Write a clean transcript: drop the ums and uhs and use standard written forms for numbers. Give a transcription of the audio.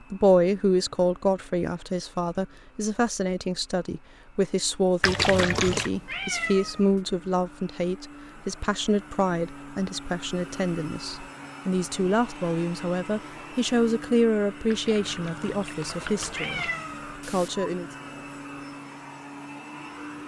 The boy, who is called Godfrey after his father, is a fascinating study, with his swarthy foreign beauty, his fierce moods of love and hate, his passionate pride, and his passionate tenderness. In these two last volumes, however, he shows a clearer appreciation of the office of history. Culture in its